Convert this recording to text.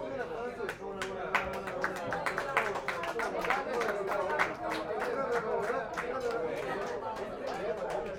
(no speech)